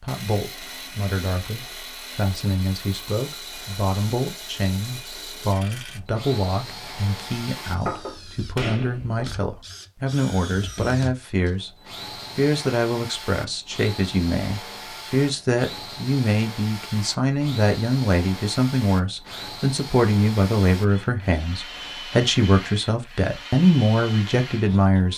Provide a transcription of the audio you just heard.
"Hot bolt," muttered Arthur, fastening as he spoke. "Bottom bolt, chain, bar, double lock, and key out to put under my pillow. I have no orders, but I have fears. Fears that I will express, chafe as you may. Fears that you may be consigning that young lady to something worse than supporting you by the labor of her hands, had she worked herself dead. Any more rejected admirers